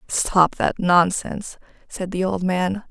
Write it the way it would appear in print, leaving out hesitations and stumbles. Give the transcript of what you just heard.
"Stop that nonsense," said the old man.